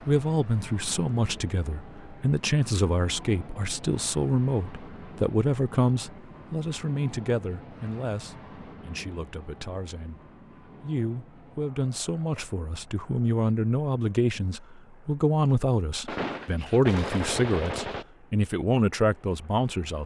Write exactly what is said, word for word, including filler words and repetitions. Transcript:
We have all been through so much together, and the chances of our escape are still so remote that whatever comes, let us remain together unless, and she looked up at Tarzan, you, who have done so much for us, to whom you are under no obligations, will go on without us. Been hoarding a few cigarettes, and if it won't attract those bouncers out